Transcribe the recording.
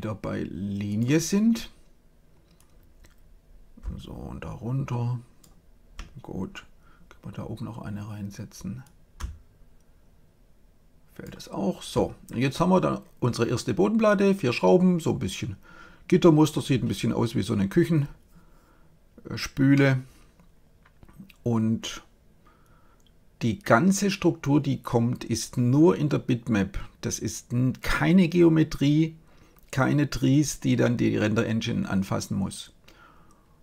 wieder bei Linie sind. So, und darunter. Gut. Können wir da oben noch eine reinsetzen. Fällt das auch. So, jetzt haben wir dann unsere erste Bodenplatte. 4 Schrauben, so ein bisschen Gittermuster. Sieht ein bisschen aus wie so eine Küchenspüle. Und die ganze Struktur, die kommt, ist nur in der Bitmap. Das ist keine Geometrie, keine Trees, die dann die Render Engine anfassen muss.